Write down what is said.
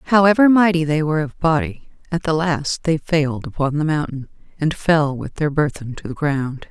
However mighty they were of body, at the last they failed upon the mountain, and fell with their burthen to the ground.